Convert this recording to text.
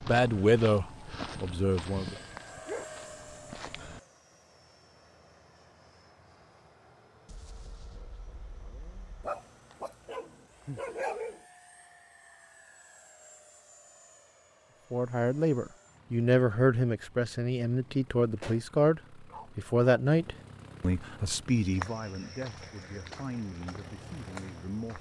Bad weather, observes one of them. Ford hired labor. You never heard him express any enmity toward the police guard before that night? A speedy, violent death would be a fine means of deceiving these remorseful